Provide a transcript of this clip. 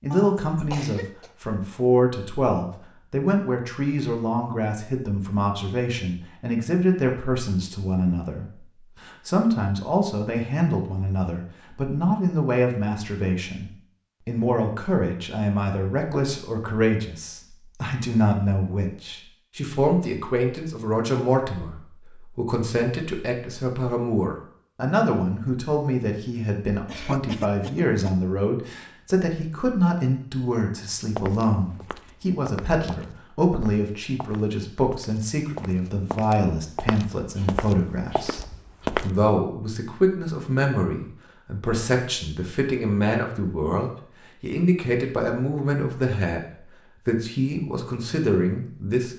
In little companies of from 4 to 12 they went where trees or long grass hid them from observation, and exhibited their persons to one another. Sometimes also they handled one another, but not in the way of masturbation. In moral courage I am either reckless or courageous. I do not know which. She formed the acquaintance of Roger Mortimer, who consented to act as her paramour. Another one, who told me that he had been 25 years on the road, said that he could not endure to sleep alone. He was a peddler, openly of cheap religious books and secretly of the vilest pamphlets and photographs. Though with the quickness of memory and perception befitting a man of the world, he indicated by a movement of the head that he was considering this